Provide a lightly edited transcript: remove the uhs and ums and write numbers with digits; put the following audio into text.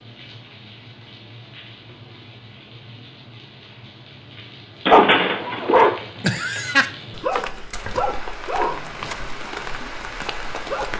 (no speech)